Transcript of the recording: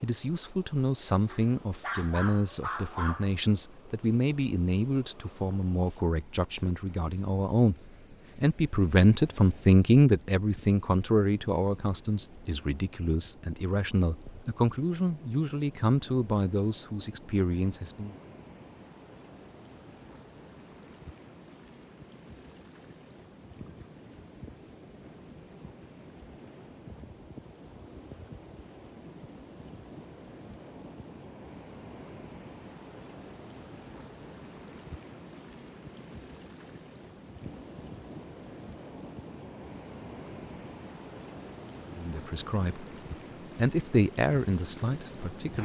it is useful to know something of the manners of different nations, that we may be enabled to form a more correct judgment regarding our own, and be prevented from thinking that everything contrary to our customs is ridiculous and irrational, a conclusion usually come to by those whose experience has been they prescribe, and if they err in the slightest particular